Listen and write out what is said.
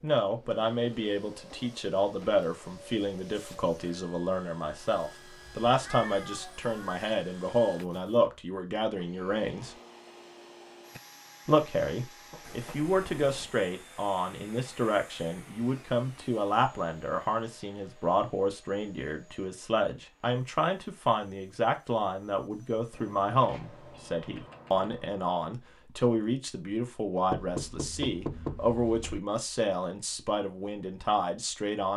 No, but I may be able to teach it all the better from feeling the difficulties of a learner myself. The last time I just turned my head, and behold, when I looked, you were gathering your reins. Look, Harry, if you were to go straight on in this direction, you would come to a Laplander harnessing his broad-horsed reindeer to his sledge. I am trying to find the exact line that would go through my home, said he. On and on, till we reach the beautiful, wide, restless sea, over which we must sail in spite of wind and tide, straight on